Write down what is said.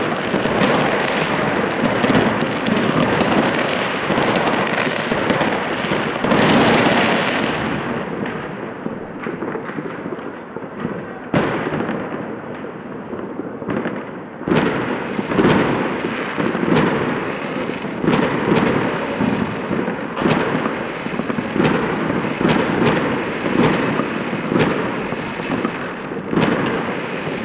(no speech)